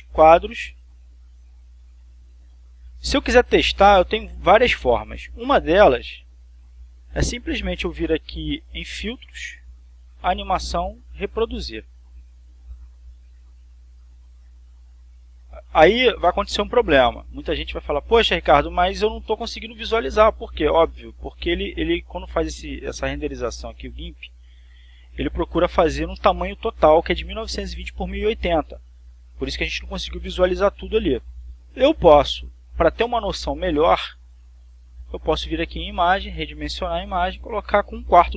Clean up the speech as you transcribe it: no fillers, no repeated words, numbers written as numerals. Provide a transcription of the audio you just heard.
quadros. Se eu quiser testar, eu tenho várias formas. Uma delas é simplesmente eu vir aqui em filtros, animação, reproduzir. Aí vai acontecer um problema. Muita gente vai falar, poxa Ricardo, mas eu não estou conseguindo visualizar. Por quê? Óbvio, porque ele quando faz essa renderização aqui, o GIMP, ele procura fazer um tamanho total, que é de 1920 por 1080. Por isso que a gente não conseguiu visualizar tudo ali. Eu posso, para ter uma noção melhor, eu posso vir aqui em imagem, redimensionar a imagem, colocar com 1/4